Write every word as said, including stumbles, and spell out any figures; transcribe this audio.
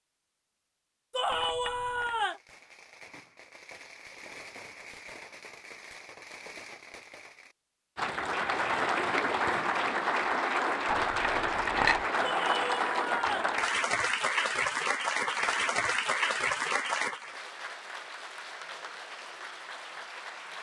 Forward!